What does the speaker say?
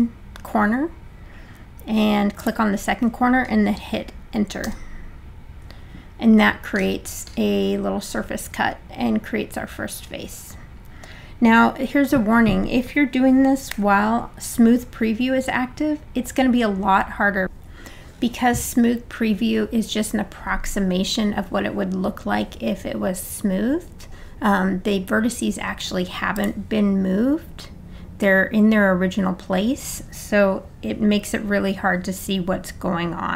corner and click on the second corner and then hit enter. And that creates a little surface cut and creates our first face. Now here's a warning, if you're doing this while Smooth Preview is active, it's going to be a lot harder because Smooth Preview is just an approximation of what it would look like if it was smoothed. The vertices actually haven't been moved. They're in their original place, so it makes it really hard to see what's going on.